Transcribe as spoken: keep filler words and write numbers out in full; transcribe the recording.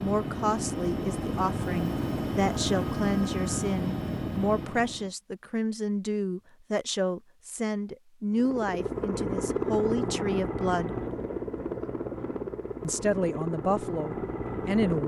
More costly is the offering that shall cleanse your sin, more precious the crimson dew that shall send new life into this holy tree of blood. Steadily on the buffalo, and in a